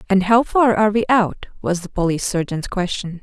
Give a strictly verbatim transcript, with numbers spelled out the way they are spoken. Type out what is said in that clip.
And how far are we out? Was the police sergeant's question.